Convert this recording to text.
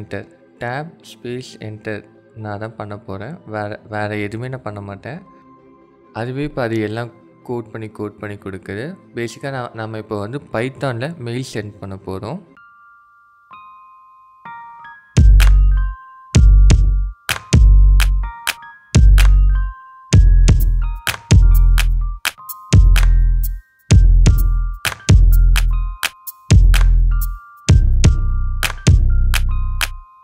enter tab space enter நான் தான் பண்ண போகிறேன். வேறு எதுவுமே நான் பண்ண மாட்டேன். அதுவே இப்போ அது எல்லாம் கோட் பண்ணி கொடுக்குது. பேசிக்காக நம்ம இப்போ வந்து பைத்தானில் மெயில் சென்ட் பண்ண போகிறோம்.